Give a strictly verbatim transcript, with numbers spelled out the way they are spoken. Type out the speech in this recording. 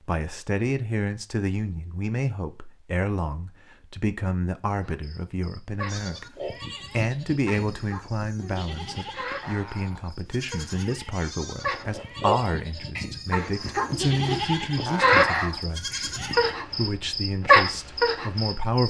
By a steady adherence to the Union, we may hope, ere long, to become the arbiter of Europe and America, and to be able to incline the balance of European competitions in this part of the world as our interests may dictate concerning the future existence of these rights, for which the interest of more powerful